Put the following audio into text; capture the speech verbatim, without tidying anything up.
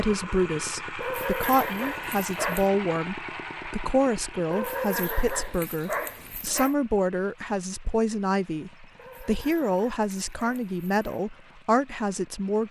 is Brutus. The cotton has its ballworm. The chorus girl has her Pittsburgher. The summer boarder has his poison ivy. The hero has his Carnegie medal. Art has its Morgan